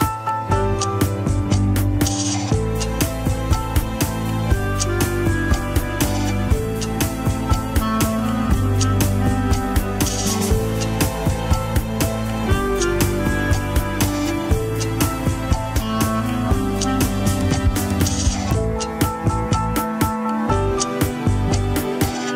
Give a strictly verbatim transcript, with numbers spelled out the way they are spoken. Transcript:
(no speech)